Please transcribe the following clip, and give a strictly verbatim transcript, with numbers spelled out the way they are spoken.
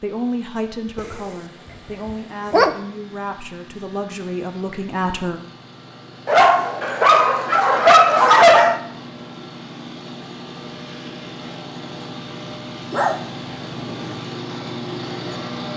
They only heightened her color, they only added a new rapture to the luxury of looking at her.